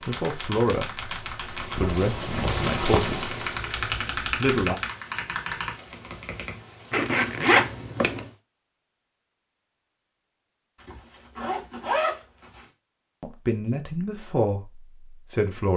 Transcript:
Before Flora could rest on what my courses, Little Love been letting before, said Flora.